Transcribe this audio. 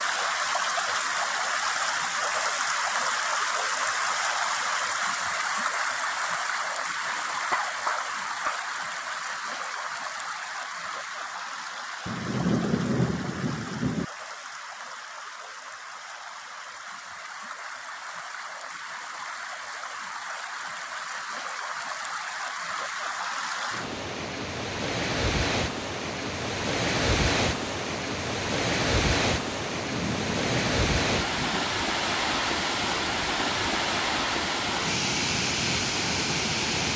(no speech)